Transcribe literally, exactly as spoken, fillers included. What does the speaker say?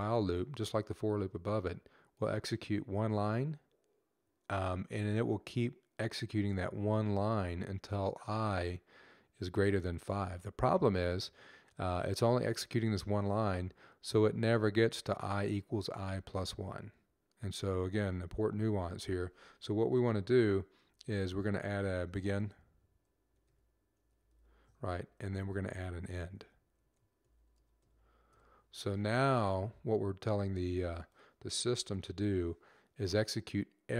while loop, just like the for loop above it, will execute one line, um, and it will keep executing that one line until I is greater than five. The problem is uh, it's only executing this one line, so it never gets to I equals I plus one. And so again, important nuance here. So what we want to do is we're going to add a begin, right, and then we're going to add an end. So now what we're telling the uh, the system to do is execute